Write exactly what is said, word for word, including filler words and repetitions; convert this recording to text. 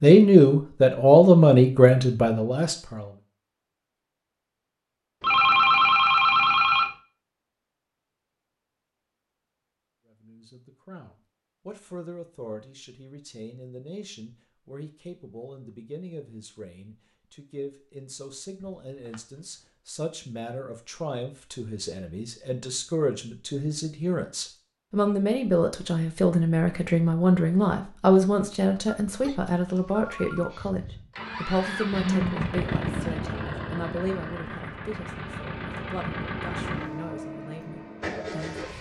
They knew that all the money granted by the last Parliament revenues of the crown. What further authority should he retain in the nation were he capable in the beginning of his reign to give in so signal an instance such matter of triumph to his enemies and discouragement to his adherents? Among the many billets which I have filled in America during my wandering life, I was once janitor and sweeper out of the laboratory at York College. The pulses of my temples beat like sledgehammers, and I believe I would have had a fit of some sort if the blood had gushed from my nose and relieved me.